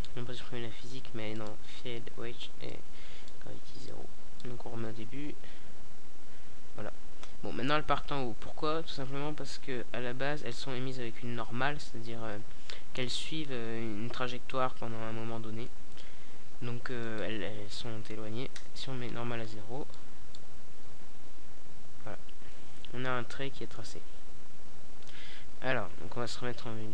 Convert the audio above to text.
On peut supprimer la physique, mais non, field, wedge et gravity 0. Donc on remet au début. Voilà. Bon, maintenant elles partent en haut. Pourquoi? Tout simplement parce que à la base elles sont émises avec une normale, c'est-à-dire qu'elles suivent une trajectoire pendant un moment donné. Donc elles sont éloignées. Si on met normale à 0, voilà, on a un trait qui est tracé. Alors, donc on va se remettre en vue